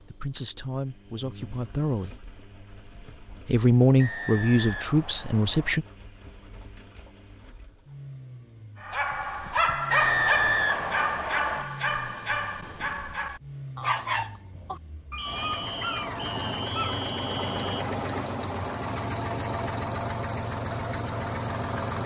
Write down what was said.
The prince's time was occupied thoroughly. Every morning, reviews of troops and reception.